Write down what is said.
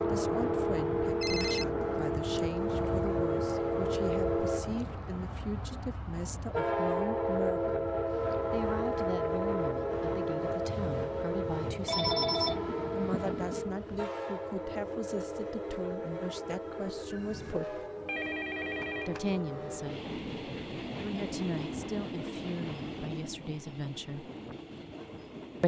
The smart friend had been shocked by the change for the worse which he had perceived in the fugitive master of Mount Morven. They arrived at that very moment at the gate of the town, guarded by 2 sentinels. The mother does not live who could have resisted the tone in which that question was put. D'Artagnan, son, we're here tonight, still infuriated by yesterday's adventure.